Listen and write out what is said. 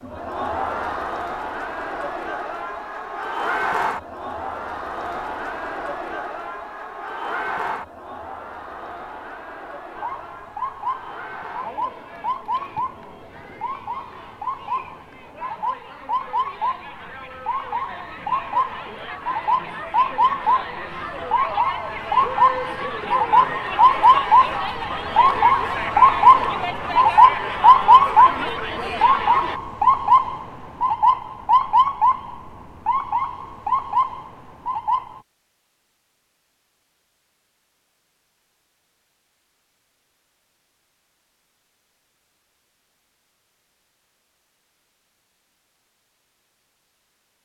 (no speech)